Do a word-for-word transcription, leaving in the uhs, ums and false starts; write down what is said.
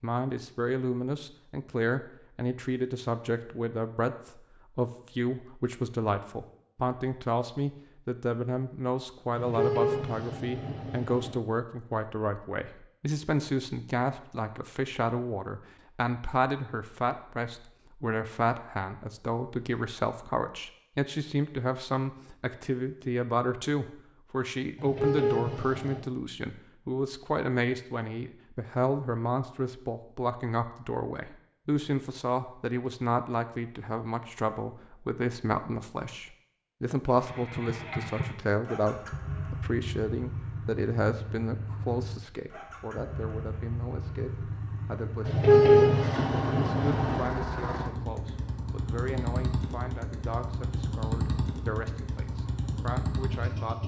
mind is very luminous and clear, and he treated the subject with a breadth of view which was delightful. Ponting tells me that Debenham knows quite a lot about photography and goes to work in quite the right way. This is when Susan gasped like a fish out of water and patted her fat breast with her fat hand as though to give herself courage. Yet she seemed to have some activity about her too, for she opened the door personally to Lucian, who was quite amazed when he beheld her monstrous bulk blocking up the doorway. Lucian foresaw that he was not likely to have much trouble with this mountain of flesh. It is impossible to listen to such a tale without appreciating that it has been a close escape, or that there would have been no escape had the bliss been available. It's good to find the seal so close, but very annoying to find that the dogs have discovered their resting place, ground which I thought